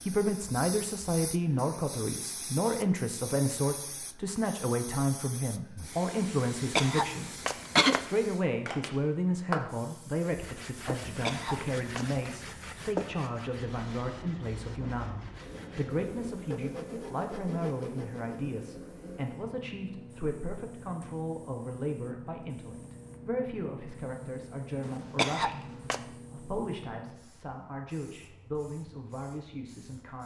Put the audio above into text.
He permits neither society nor coteries, nor interests of any sort, to snatch away time from him, or influence his convictions. Straightway his worthiness Herhor directed his adjutant to carry the mace, to take charge of the vanguard in place of Yunnan. The greatness of Egypt lay primarily in her ideas, and was achieved through a perfect control over labor by intellect. Very few of his characters are German or Russian. Of Polish types, some are Jewish, buildings of various uses and kinds.